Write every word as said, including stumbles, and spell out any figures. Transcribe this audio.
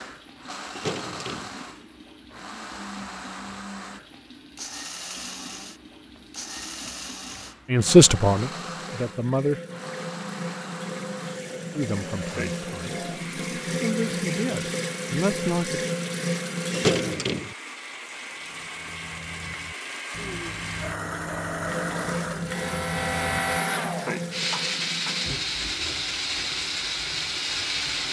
I insist upon it that the mother free them from time to time. And this he did. And let's knock it.